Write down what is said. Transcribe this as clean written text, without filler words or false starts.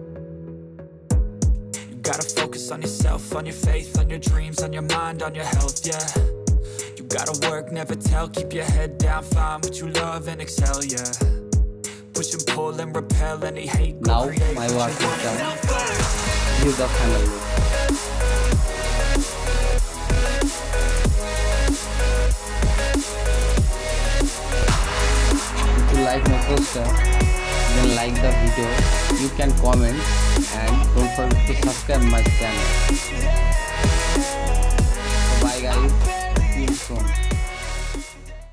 You gotta focus on yourself, on your faith, on your dreams, on your mind, on your health, yeah. You gotta work, never tell, keep your head down, find what you love and excel, yeah. Push and pull and repel any hate, go create my work is done. View the final look. If you like my poster, then like the video, you can comment and don't forget to subscribe my channel. So bye guys, see you soon.